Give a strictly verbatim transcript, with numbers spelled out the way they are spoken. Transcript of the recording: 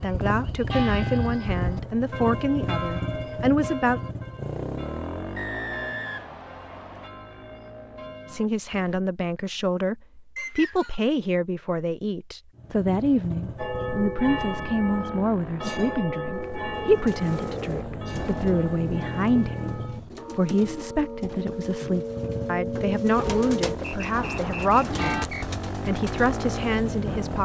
Danglars took the knife in one hand and the fork in the other, and was about placing his hand on the banker's shoulder. People pay here before they eat. So that evening, when the princess came once more with her sleeping drink, he pretended to drink, but threw it away behind him, for he suspected that it was asleep. They have not wounded, but perhaps they have robbed him. And he thrust his hands into his pocket.